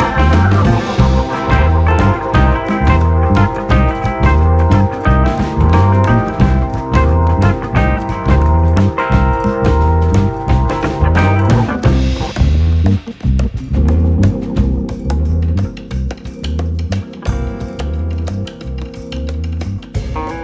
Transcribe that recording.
(no speech)